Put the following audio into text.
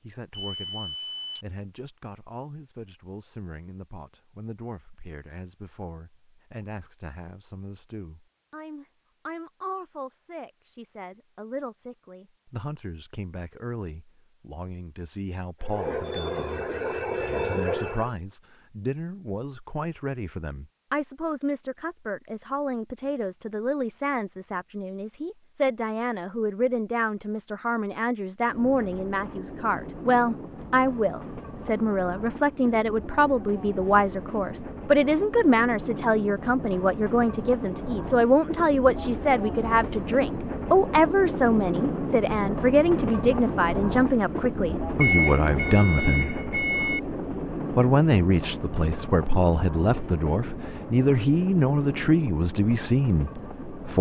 He set to work at once, and had just got all his vegetables simmering in the pot when the dwarf appeared as before, and asked to have some of the stew. I'm awful sick," she said, a little thickly. The hunters came back early, longing to see how Paul had got on, and to their surprise, dinner was quite ready for them. "I suppose Mr. Cuthbert is hauling potatoes to the Lily Sands this afternoon, is he?" said Diana, who had ridden down to Mr. Harmon Andrews that morning in Matthew's cart. "Well, I will," said Marilla, reflecting that it would probably be the wiser course. "But it isn't good manners to tell your company what you're going to give them to eat, so I won't tell you what she said we could have to drink." "Oh, ever so many," said Anne, forgetting to be dignified and jumping up quickly. "I'll tell you what I've done with him." But when they reached the place where Paul had left the dwarf, neither he nor the tree was to be seen.